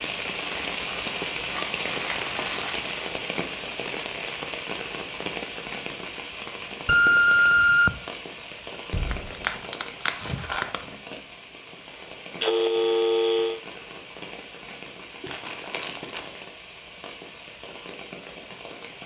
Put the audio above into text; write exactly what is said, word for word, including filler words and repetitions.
(no speech)